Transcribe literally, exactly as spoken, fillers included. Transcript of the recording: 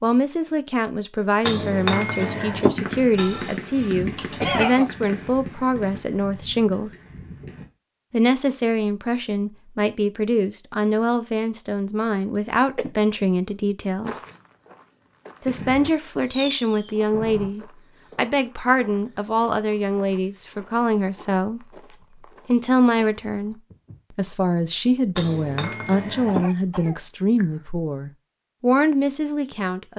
While Missus LeCount was providing for her master's future security at Seaview, events were in full progress at North Shingles. The necessary impression might be produced on Noelle Vanstone's mind without venturing into details. To spend your flirtation with the young lady. I beg pardon of all other young ladies for calling her so. Until my return. As far as she had been aware, Aunt Joanna had been extremely poor. Warned Missus LeCount